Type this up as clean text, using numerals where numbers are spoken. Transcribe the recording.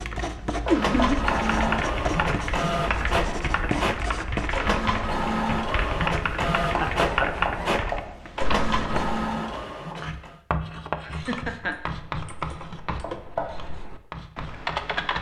(no speech)